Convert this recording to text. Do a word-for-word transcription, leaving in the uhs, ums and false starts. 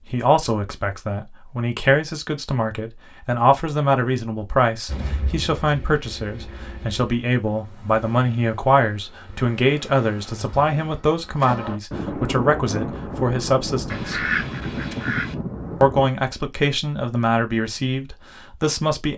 He also expects that, when he carries his goods to market and offers them at a reasonable price, he shall find purchasers, and shall be able, by the money he acquires, to engage others to supply him with those commodities which are requisite for his subsistence. The foregoing explication of the matter be received, this must be